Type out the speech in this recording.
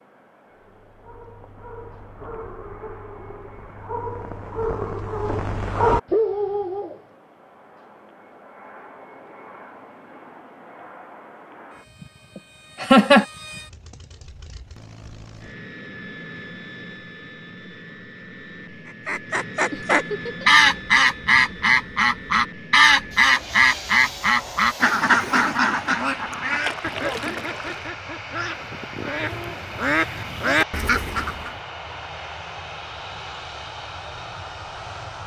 (no speech)